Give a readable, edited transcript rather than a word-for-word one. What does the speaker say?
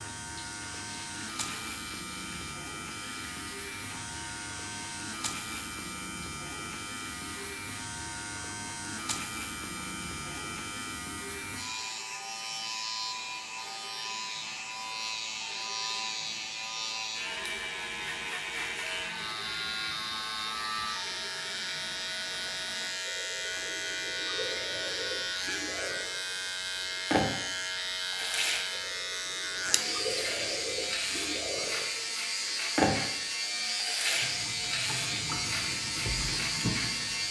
(no speech)